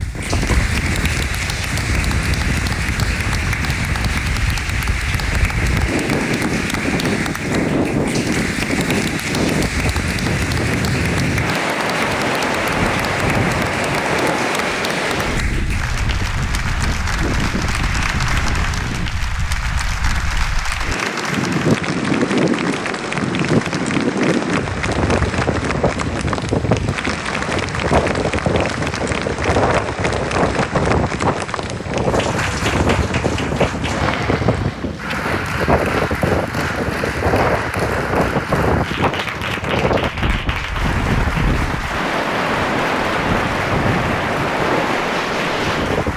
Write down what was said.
(no speech)